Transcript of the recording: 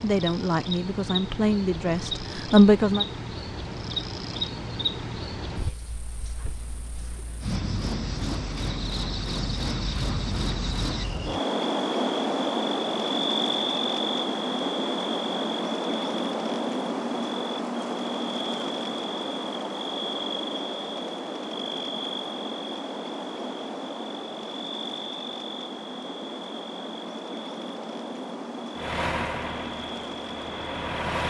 They don't like me because I'm plainly dressed and because my...